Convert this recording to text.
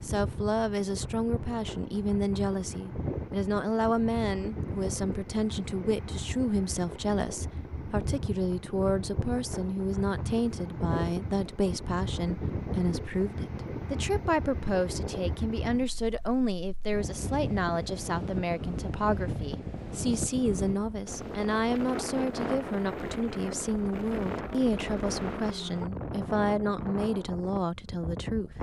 Self-love is a stronger passion even than jealousy. It does not allow a man who has some pretension to wit to shew himself jealous, particularly towards a person who is not tainted by that base passion and has proved it. The trip I propose to take can be understood only if there is a slight knowledge of South American topography. CC is a novice, and I am not sorry to give her an opportunity of seeing the world. Be a troublesome question if I had not made it a law to tell the truth.